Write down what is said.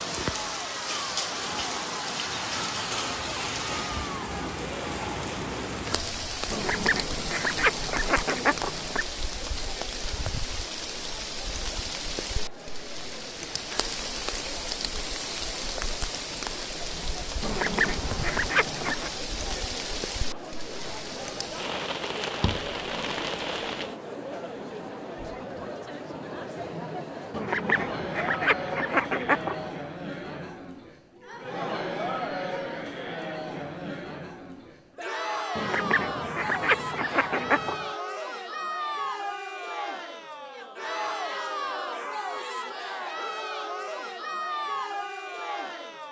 (no speech)